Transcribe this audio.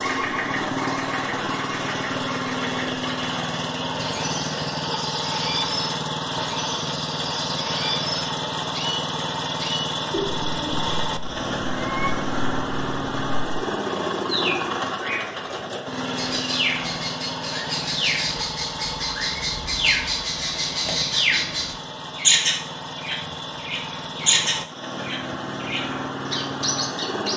(no speech)